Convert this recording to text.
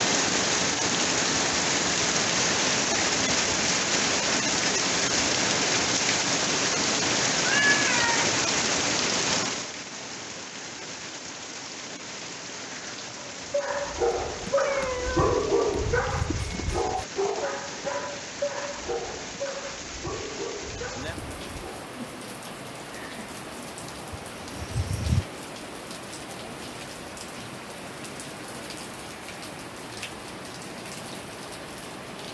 (no speech)